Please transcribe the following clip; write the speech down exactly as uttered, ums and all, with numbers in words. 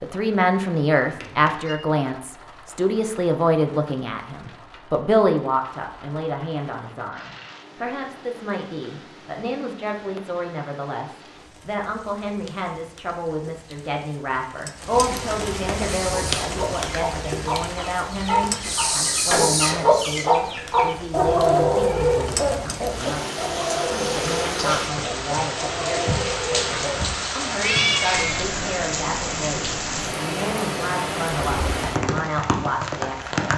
The three men from the earth, after a glance, studiously avoided looking at him. But Billy walked up and laid a hand on his arm. Perhaps this might be, but Nan was dreadfully sorry nevertheless, that Uncle Henry had this trouble with Mister Gedney Raffer. Old Toby Vanderbilt told you what Dad had been going about Henry. That's one of the men at the table, as he lay on the table. I'm hurried to start a big pair of dapple boys, and Nan was glad to run a lot and run out to watch the